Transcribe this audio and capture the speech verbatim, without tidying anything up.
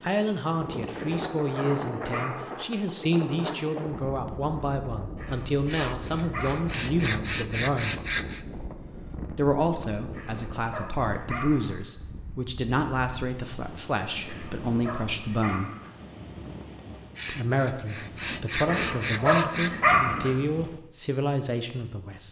Hale and hearty at threescore years and ten, she has seen these children grow up one by one, until now some have gone to new homes of their own. There were also, as a class apart, the bruisers, which did not lacerate the flesh, but only crushed the bone. American, the product of the wonderful material civilization of the West.